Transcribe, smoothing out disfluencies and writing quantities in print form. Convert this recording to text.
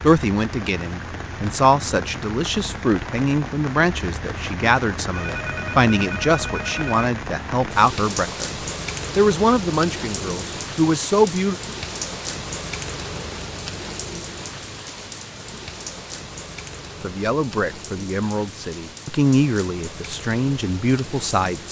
Dorothy went to get him, and saw such delicious fruit hanging from the branches that she gathered some of it, finding it just what she wanted to help out her breakfast. There was one of the Munchkin girls who was so beautiful. Of yellow brick for the Emerald City, looking eagerly at the strange and beautiful sights